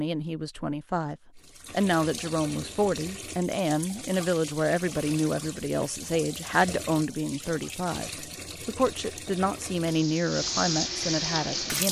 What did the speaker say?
and he was 25. And now that Jerome was 40, and Anne, in a village where everybody knew everybody else's age, had to own to being 35, the courtship did not seem any nearer a climax than it had at the beginning.